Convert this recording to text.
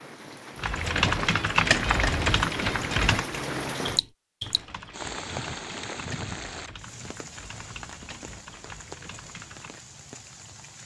(no speech)